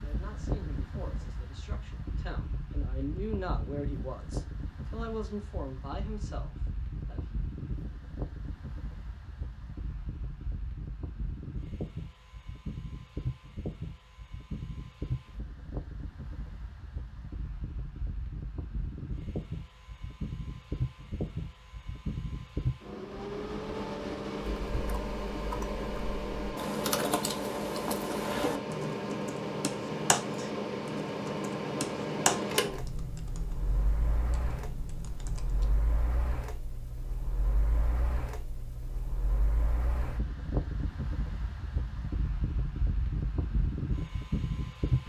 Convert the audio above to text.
I had not seen him before since the destruction of the town, and I knew not where he was, till I was informed by himself that